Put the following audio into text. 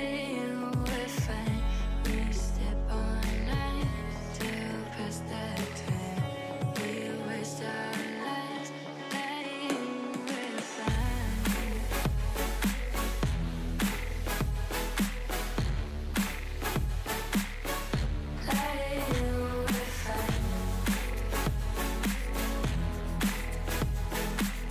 (no speech)